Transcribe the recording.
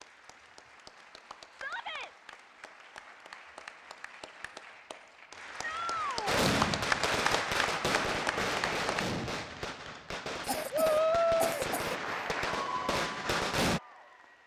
Stop it!